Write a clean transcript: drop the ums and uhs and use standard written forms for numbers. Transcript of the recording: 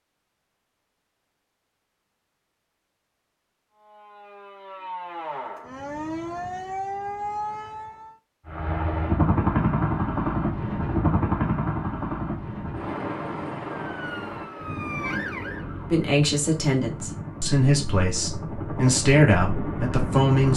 In anxious attendance in his place and stared out at the foaming